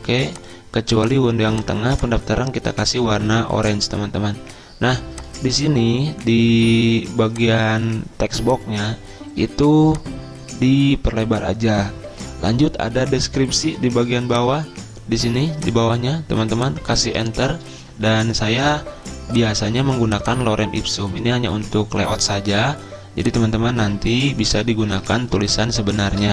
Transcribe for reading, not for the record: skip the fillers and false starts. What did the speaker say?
Oke, kecuali untuk yang tengah pendaftaran kita kasih warna orange teman-teman. Nah, di sini di bagian text boxnya itu diperlebar aja. Lanjut ada deskripsi di bagian bawah. Di sini di bawahnya teman-teman kasih enter, dan saya biasanya menggunakan lorem ipsum. Ini hanya untuk layout saja. Jadi teman-teman nanti bisa digunakan tulisan sebenarnya.